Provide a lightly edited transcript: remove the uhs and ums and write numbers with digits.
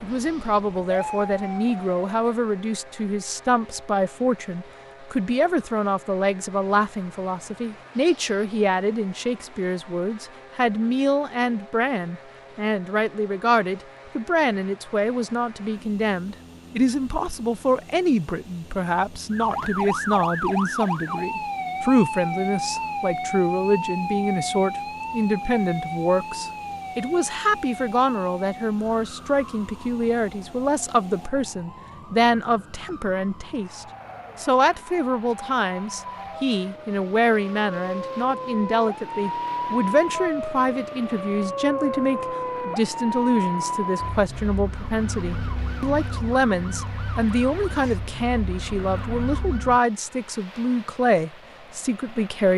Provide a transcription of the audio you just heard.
It was improbable, therefore, that a Negro, however reduced to his stumps by fortune, could be ever thrown off the legs of a laughing philosophy. Nature, he added in Shakespeare's words, had meal and bran, and, rightly regarded, the bran in its way was not to be condemned. It is impossible for any Briton, perhaps, not to be a snob in some degree. True friendliness, like true religion, being in a sort independent of works. It was happy for Goneril that her more striking peculiarities were less of the person than of temper and taste. So at favourable times, he, in a wary manner and not indelicately, would venture in private interviews gently to make distant allusions to this questionable propensity. She liked lemons, and the only kind of candy she loved were little dried sticks of blue clay, secretly carried